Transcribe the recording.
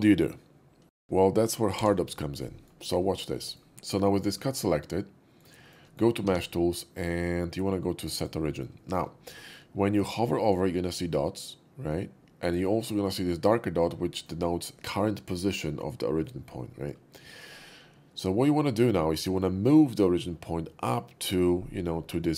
do? Well, that's where Hardops comes in. So watch this. So now with this cut selected, go to Mesh Tools and you want to go to Set Origin. Now, when you hover over, you're going to see dots, right? And you're also going to see this darker dot, which denotes current position of the origin point, right? So what you want to do now is you want to move the origin point up to, to this